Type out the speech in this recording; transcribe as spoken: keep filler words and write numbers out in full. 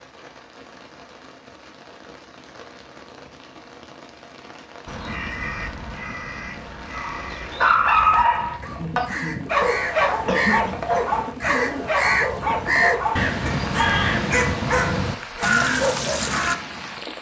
(no speech)